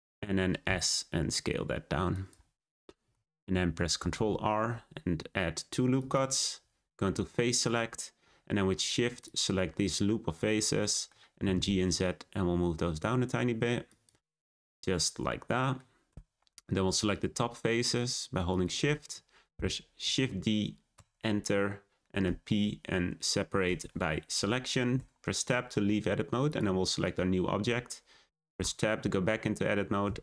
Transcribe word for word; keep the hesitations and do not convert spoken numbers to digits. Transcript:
and then S and scale that down. And then press Control R and add two loop cuts. Go into Phase Select, and then with Shift select these loop of phases, and then G and Z, and we'll move those down a tiny bit, just like that. And then we'll select the top phases by holding Shift, press Shift D, Enter, and then P and separate by selection. Press Tab to leave edit mode, and then we'll select our new object. Press Tab to go back into edit mode,